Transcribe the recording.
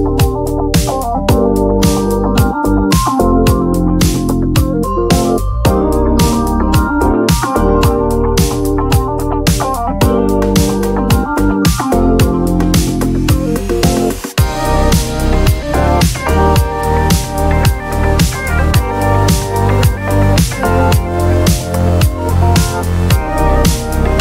(no speech)